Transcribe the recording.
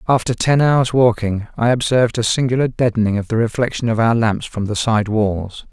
After 10 hours walking, I observed a singular deadening of the reflection of our lamps from the side walls.